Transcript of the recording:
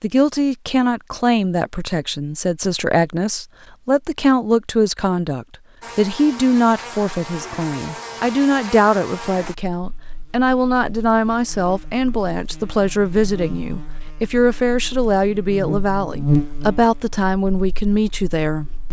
"The guilty cannot claim that protection," said Sister Agnes. "Let the Count look to his conduct, that he do not forfeit his claim." "I do not doubt it," replied the Count, "and I will not deny myself and Blanche the pleasure of visiting you, if your affairs should allow you to be at La Vallée, about the time when we can meet you there."